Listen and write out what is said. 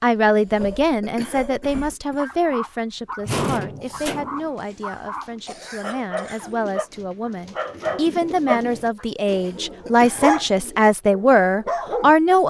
I rallied them again and said that they must have a very friendshipless heart if they had no idea of friendship to a man as well as to a woman. Even the manners of the age, licentious as they were, are no